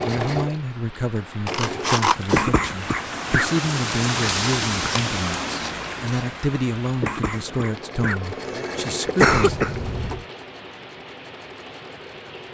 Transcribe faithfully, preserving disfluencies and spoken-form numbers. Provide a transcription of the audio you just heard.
When her mind had recovered from the first shock of affliction, perceiving the danger of yielding to indolence, and that activity alone could restore its tone, she scrupulously